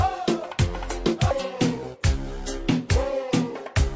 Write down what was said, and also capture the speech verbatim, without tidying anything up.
(no speech)